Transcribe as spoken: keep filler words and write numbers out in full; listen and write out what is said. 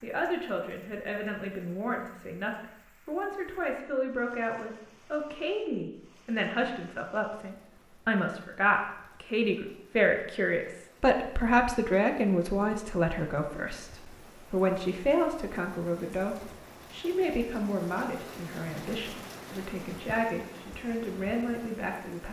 The other children had evidently been warned to say nothing, for once or twice Billy broke out with, "Oh, Katie," and then hushed himself up, saying, "I must have forgot." Katie grew very curious. But perhaps the dragon was wise to let her go first, for when she fails to conquer Ruggedo, she may become more modest in her ambition. Overtaken Jagged, she turned and ran lightly back to the